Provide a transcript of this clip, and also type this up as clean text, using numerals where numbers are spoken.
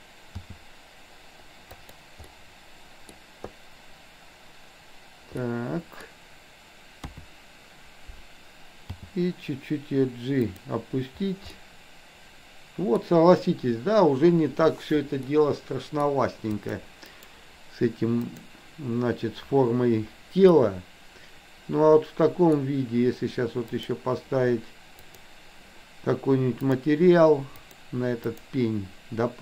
Так. И чуть-чуть EG опустить. Вот, согласитесь, да, уже не так все это дело страшновастенькое. С этим, значит, с формой тела. Ну а вот в таком виде, если сейчас вот еще поставить какой-нибудь материал на этот пень, допустим.